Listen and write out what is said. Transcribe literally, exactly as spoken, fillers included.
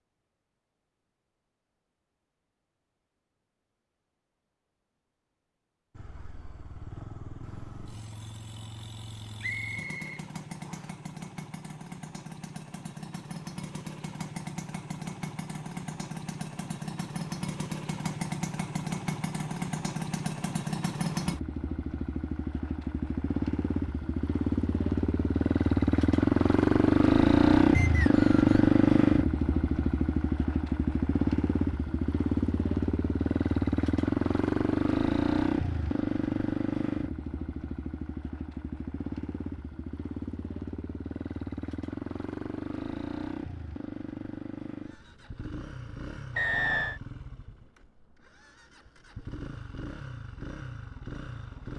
(no speech)